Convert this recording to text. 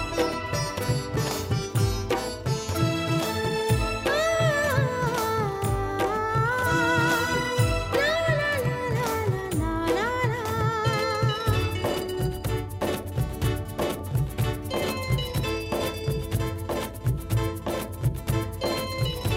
(no speech)